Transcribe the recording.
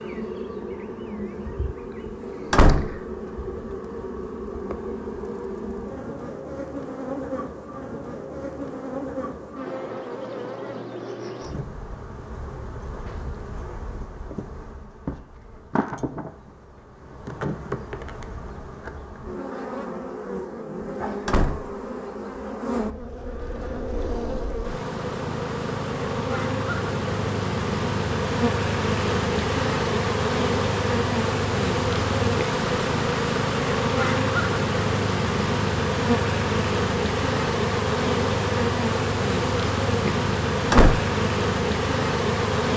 (no speech)